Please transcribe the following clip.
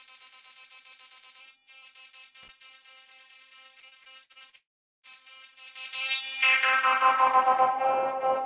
(no speech)